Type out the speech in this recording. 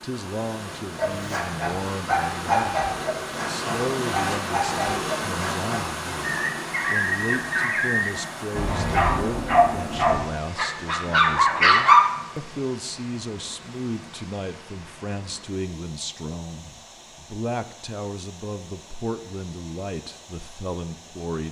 'Tis long till eve and warm and light. Slowly the younger sight comes on, when late to furnace grows the work that shall last as long as earth. The filled seas are smooth tonight from France to England strown. Black towers above the Portland light the felon quarry